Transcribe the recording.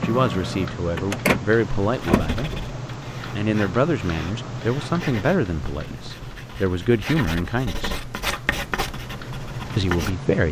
She was received, however, very politely by them, and in their brother's manners there was something better than politeness. There was good humor and kindness. "You will be very